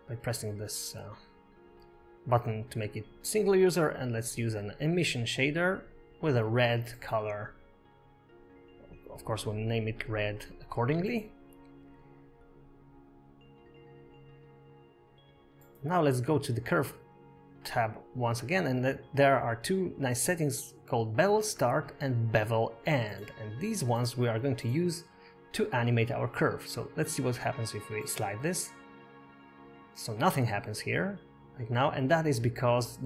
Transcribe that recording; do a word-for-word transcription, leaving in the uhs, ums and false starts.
by pressing this uh, button to make it single user, and let's use an emission shader with a red color. Of course, we'll name it red accordingly. Now let's go to the curve tab once again, and there are two nice settings called bevel start and bevel end, and these ones we are going to use to animate our curve. So let's see what happens if we slide this. So nothing happens here right now, and that is because